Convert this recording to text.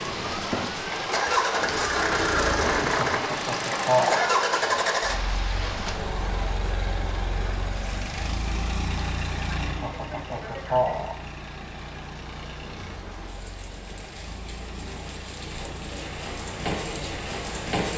(no speech)